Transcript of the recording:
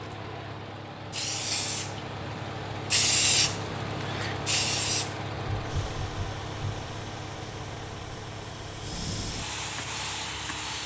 (no speech)